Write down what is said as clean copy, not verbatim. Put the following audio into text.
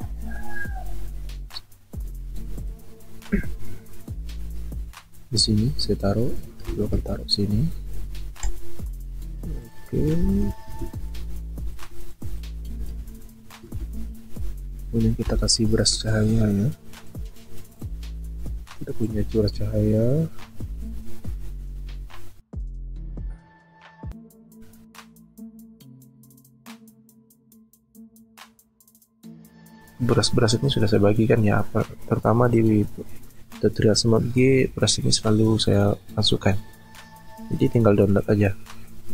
Di sini saya taruh, kita akan taruh sini. Oke. Kemudian kita kasih beras cahaya ya. Kita punya beras cahaya. Beras-beras ini sudah saya bagikan ya, terutama di tutorial Smart G beras ini selalu saya masukkan, jadi tinggal download aja.